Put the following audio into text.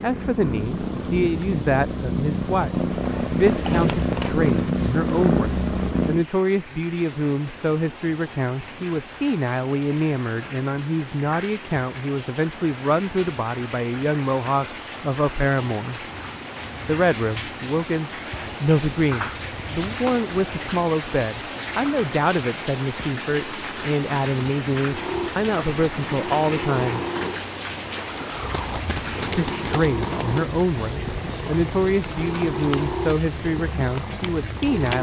As for the knee, he had used that of his wife, this Countess Drake, in her own words, the notorious beauty of whom, so history recounts, he was senilely enamored, and on whose naughty account he was eventually run through the body by a young Mohawk of a paramour. The Red Room, Wilkins, Nova Green, the one with the small oak bed. "I've no doubt of it," said Miss Seifert, and added amazingly, "I'm out for birth control all the time." This Drake, in her own words, the notorious beauty of whom, so history recounts, he was senile.